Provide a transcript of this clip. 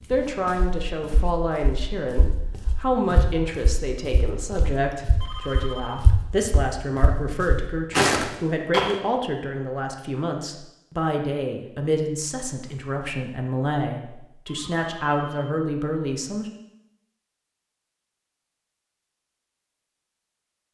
They're trying to show Fraulein Shirin how much interest they take in the subject. Georgie laughed. This last remark referred to Gertrude, who had greatly altered during the last few months. By day, amid incessant interruption and melee, to snatch out of the hurly-burly some